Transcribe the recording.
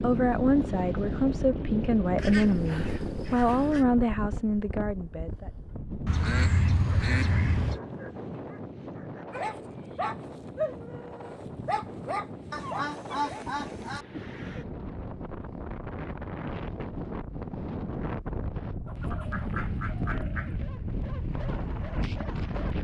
Over at one side were clumps of pink and white anemones, while all around the house and in the garden bed